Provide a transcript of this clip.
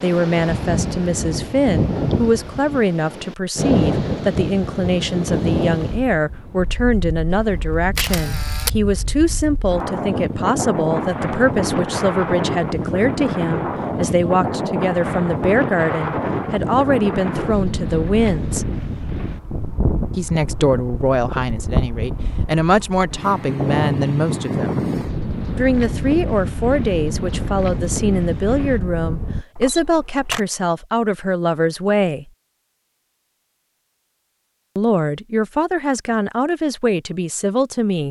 They were manifest to Mrs. Finn, who was clever enough to perceive that the inclinations of the young heir were turned in another direction. He was too simple to think it possible that the purpose which Silverbridge had declared to him, as they walked together from the Bear Garden, had already been thrown to the winds. He's next door to a Royal Highness at any rate, and a much more topping man than most of them. During the 3 or 4 days which followed the scene in the billiard room, Isabel kept herself out of her lover's way. "Lord, your father has gone out of his way to be civil to me,"